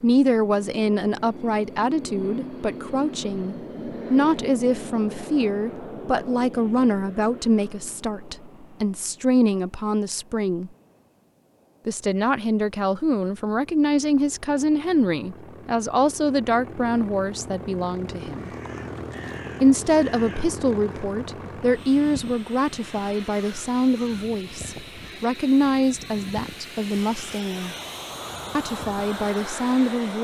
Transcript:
Neither was in an upright attitude, but crouching, not as if from fear, but like a runner about to make a start, and straining upon the spring. This did not hinder Calhoun from recognizing his cousin Henry, as also the dark brown horse that belonged to him. Instead of a pistol report, their ears were gratified by the sound of a voice, recognized as that of the mustanger. Gratified by the sound of a voice.